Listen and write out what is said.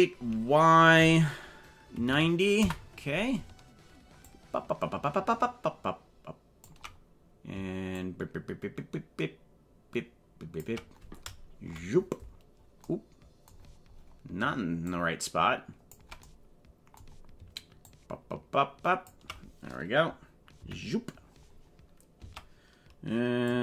Y90. Okay. And bip, bip, bip, bip, bip, bip, bip, bip, bip, bip. Zoop. Oop. Not in the right spot. Bop, bop, bop, bop. There we go. Zoop. And